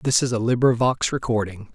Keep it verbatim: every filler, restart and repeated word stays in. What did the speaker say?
This is a LibriVox recording.